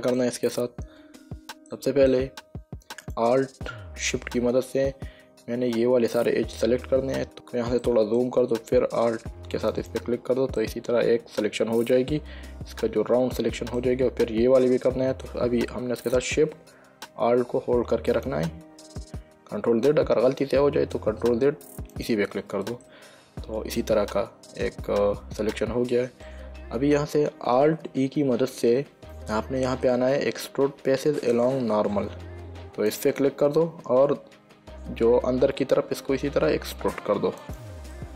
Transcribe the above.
करना है इसके साथ। सबसे पहले Alt Shift की मदद से मैंने ये वाले सारे एज सेलेक्ट करने हैं, तो यहाँ से थोड़ा जूम कर दो, फिर Alt के साथ इस पर क्लिक कर दो, तो इसी तरह एक सिलेक्शन हो जाएगी, इसका जो राउंड सिलेक्शन हो जाएगी। और फिर ये वाले भी करना है, तो अभी हमने इसके साथ Shift Alt को होल्ड करके रखना है, Ctrl Z, अगर गलती से हो जाए तो Ctrl Z इसी पे क्लिक कर दो, तो इसी तरह का एक सिलेक्शन हो गया है। अभी यहाँ से Alt E की मदद से आपने यहाँ पे आना है एक्सट्रूड पैसेज अलोंग नॉर्मल, तो इस पर क्लिक कर दो और जो अंदर की तरफ इसको इसी तरह एक्सट्रूड कर दो।